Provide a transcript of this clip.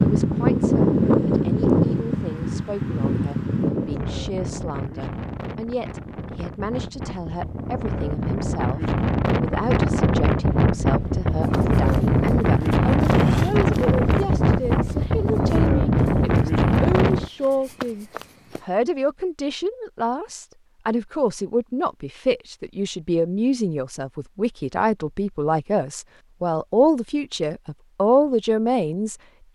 It was quite certain that any evil thing spoken of her had been sheer slander, and yet he had managed to tell her everything of himself without subjecting himself to her undying anger. I was ill yesterday, so he will tell me it was the only sure thing. Heard of your condition at last? And of course it would not be fit that you should be amusing yourself with wicked idle people like us, while all the future of all the Germains